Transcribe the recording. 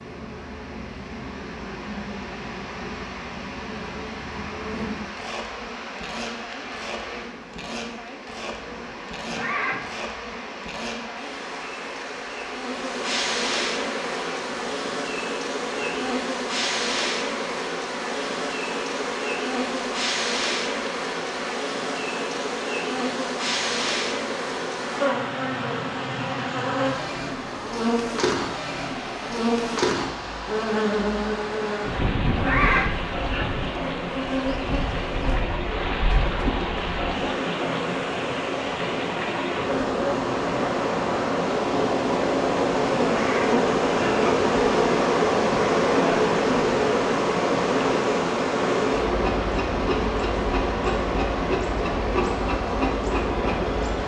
(no speech)